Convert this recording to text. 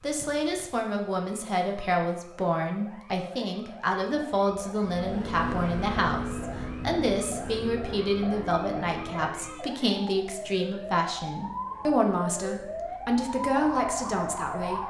This latest form of women's head apparel was born, I think, out of the folds of the linen cap worn in the house, and this, being repeated in the velvet nightcaps, became the extreme of fashion. Go on, master, and if the girl likes to dance that way,